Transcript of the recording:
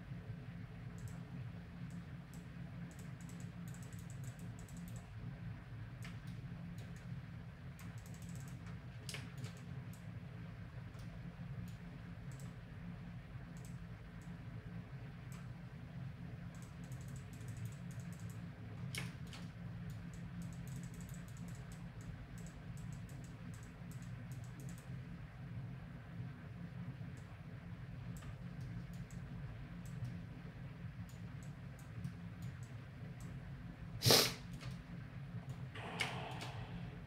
(no speech)